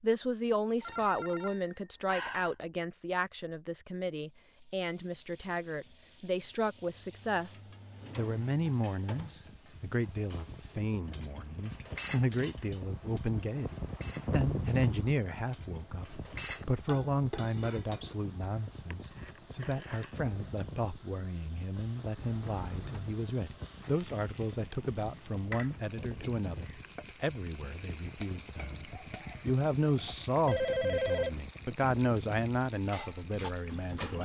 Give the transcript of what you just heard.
This was the only spot where women could strike out against the action of this committee and Mr. Taggart. They struck with success. There were many mourners, a great deal of feigned mourning, and a great deal of open gaiety. Then an engineer half woke up, but for a long time muttered absolute nonsense, so that our friends left off worrying him and let him lie till he was ready. Those articles I took about from one editor to another. Everywhere they refused them. "You have no salt," they told me. But God knows I am not enough of a literary man to go